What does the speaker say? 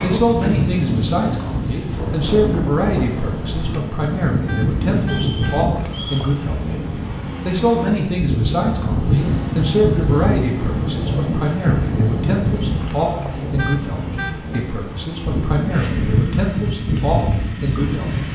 They sold many things besides coffee and served a variety of purposes, but primarily they were temples of talk and good fellowship. They sold many things besides coffee and served a variety of purposes, but primarily they were temples of talk and good fellowship. Purposes, but primarily they were temples of talk and good fellowship.